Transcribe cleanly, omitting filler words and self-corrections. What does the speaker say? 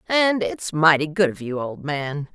And it's mighty good of you, old man.